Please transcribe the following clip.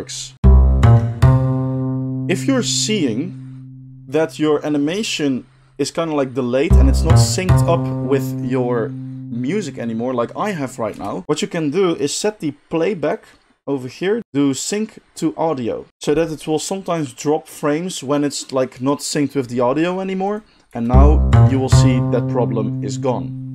If you're seeing that your animation is kind of like delayed and it's not synced up with your music anymore, like I have right now, what you can do is set the playback over here, do sync to audio, so that it will sometimes drop frames when it's like not synced with the audio anymore. And now you will see that problem is gone.